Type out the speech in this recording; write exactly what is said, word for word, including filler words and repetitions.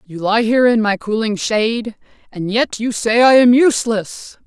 You lie here in my cooling shade, and yet you say I am useless.